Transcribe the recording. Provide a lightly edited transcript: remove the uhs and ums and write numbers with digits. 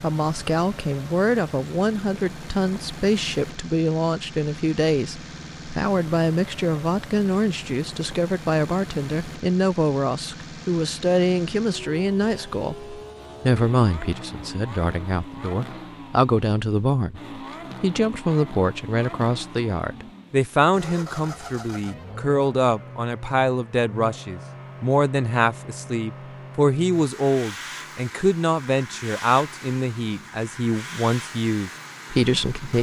From Moscow came word of a 100-ton spaceship to be launched in a few days, powered by a mixture of vodka and orange juice discovered by a bartender in Novorossiysk, who was studying chemistry in night school. "Never mind," Peterson said, darting out the door. "I'll go down to the barn." He jumped from the porch and ran across the yard. They found him comfortably curled up on a pile of dead rushes, more than half asleep, for he was old and could not venture out in the heat as he once used. Peterson continued.